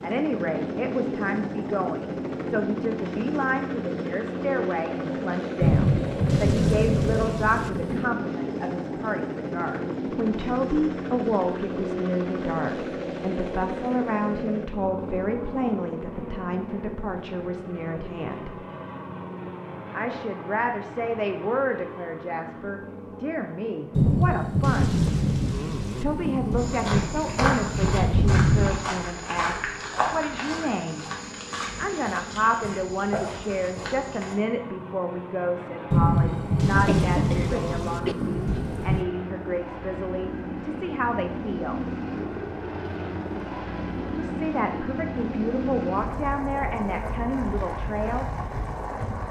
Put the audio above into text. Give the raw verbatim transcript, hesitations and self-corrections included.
At any rate, it was time to be going, so he took a beeline to the nearest stairway and plunged down. But he gave the little doctor the compliment of his parting regard. When Toby awoke, it was nearly dark, and the bustle around him told very plainly that the time for departure was near at hand. "I should rather say they were," declared Jasper. "Dear me, what a fun!" Toby had looked at him so earnestly that she observed him and asked, "What is your name?" "I'm going to hop into one of the chairs just a minute before we go," said Polly, nodding at everybody along the beach and eating her grapes busily, "to see how they feel." "You see that perfectly beautiful walk down there and that cunning little trail?"